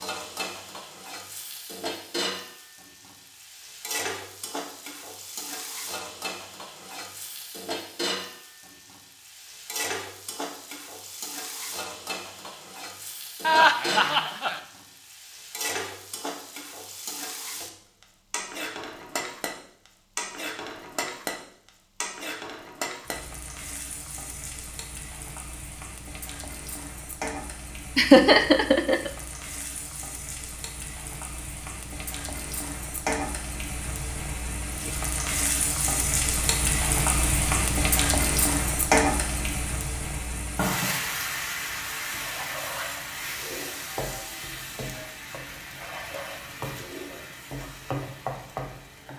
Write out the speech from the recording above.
(no speech)